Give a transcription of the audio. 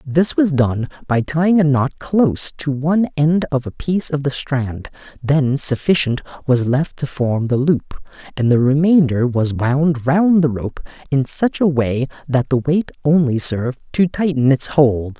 This was done by tying a knot close to one end of a piece of the strand. Then sufficient was left to form the loop, and the remainder was wound round the rope in such a way that the weight only served to tighten its hold.